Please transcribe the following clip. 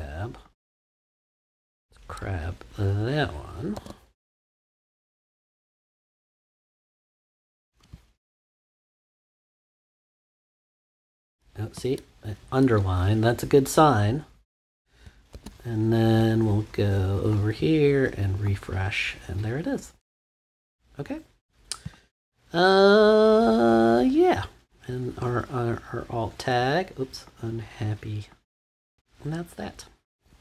grab that one. Now, see, underline, that's a good sign. And then we'll go over here and refresh, and there it is. Okay. Yeah. And our alt tag, oops, unhappy. And that's that.